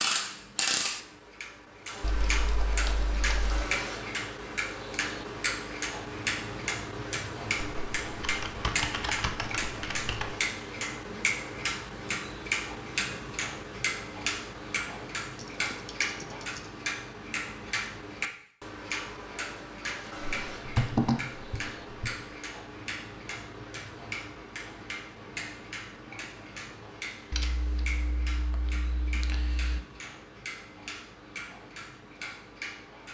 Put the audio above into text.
(no speech)